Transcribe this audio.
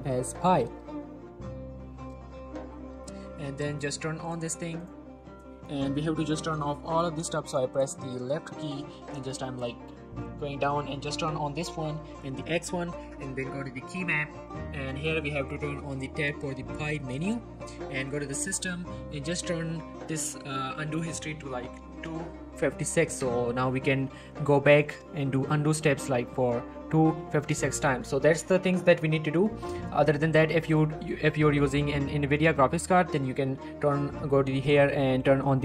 as pi. And then just turn on this thing, and we have to just turn off all of this stuff. So I press the left key and just I'm like going down and just turn on this one and the X one, and then go to the key map, and here we have to turn on the tab for the Pi menu and go to the system and just turn this undo history to like 256. So now we can go back and do undo steps like for 256 times. So that's the things that we need to do. Other than that, if you're using an NVIDIA graphics card, then you can go to here and turn on the